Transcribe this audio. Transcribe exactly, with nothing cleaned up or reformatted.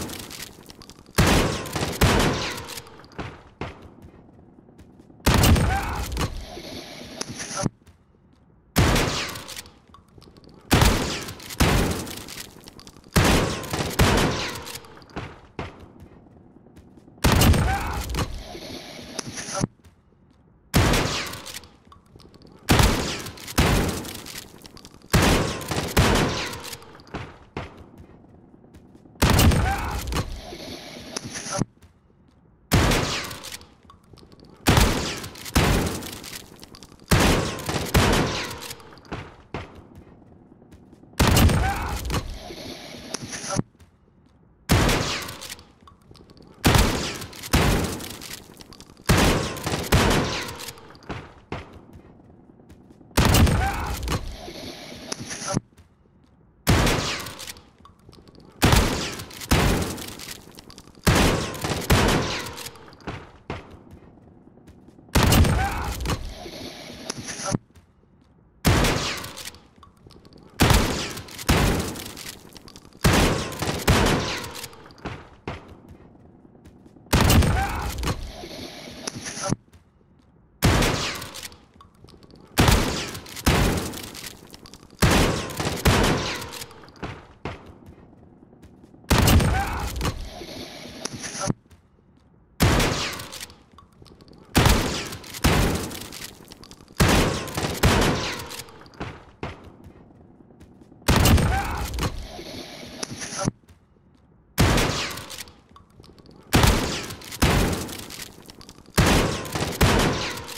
(no speech)